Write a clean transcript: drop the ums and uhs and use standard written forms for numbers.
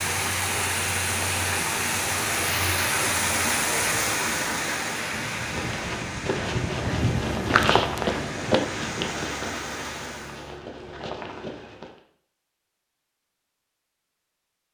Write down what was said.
(no speech)